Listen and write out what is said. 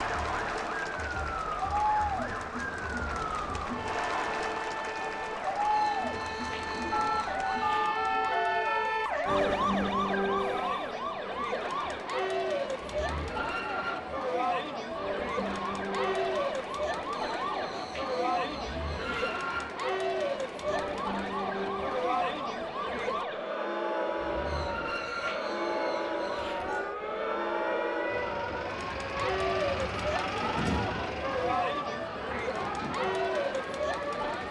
(no speech)